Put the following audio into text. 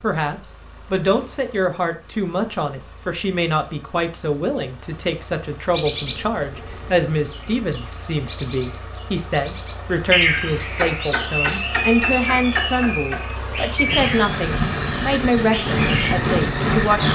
Perhaps, but don't set your heart too much on it, for she may not be quite so willing to take such a troublesome charge as Miss Stevens seems to be, he said, returning to his playful tone, and her hands trembled, but she said nothing, made no reference, at least, to what